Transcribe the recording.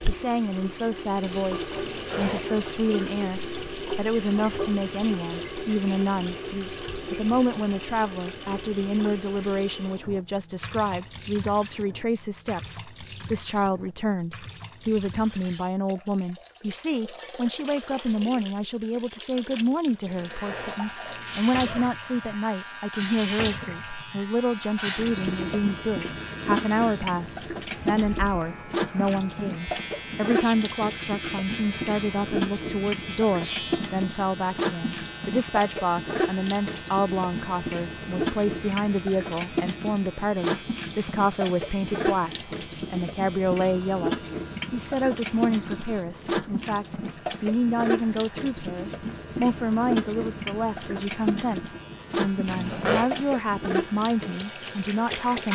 He sang it in so sad a voice, and to so sweet an air, that it was enough to make any one, even a nun, weep. At the moment when the traveller, after the inward deliberation which we have just described, resolved to retrace his steps, this child returned. He was accompanied by an old woman. "You see, when she wakes up in the morning I shall be able to say good morning to her, poor kitten, and when I cannot sleep at night I can hear her asleep. Her little gentle breathing will do me good." Half an hour passed, then an hour; no one came. Every time the clock struck Fantine started up and looked towards the door, then fell back again. The dispatch box, an immense oblong coffer, was placed behind the vehicle and formed a part of it. This coffer was painted black, and the cabriolet yellow. He set out this morning for Paris; in fact, you need not even go through Paris. Montfermeil is a little to the left as you come thence," resumed the nun. "Now that you are happy, mind me, and do not talk any